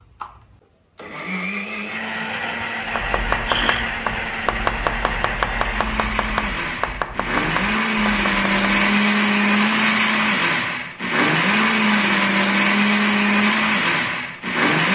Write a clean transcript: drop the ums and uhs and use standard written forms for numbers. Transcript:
(no speech)